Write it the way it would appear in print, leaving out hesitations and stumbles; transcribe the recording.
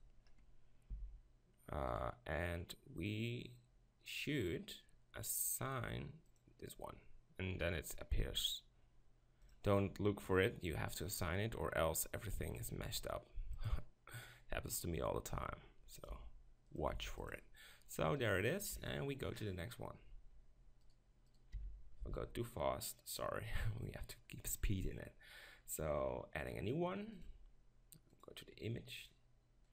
and we should assign this one, and then it appears. Don't look for it, you have to assign it, or else everything is messed up. Happens to me all the time, so watch for it. So there it is, and we go to the next one. I'll go too fast, sorry. We have to keep speed in it. So adding a new one, go to the image,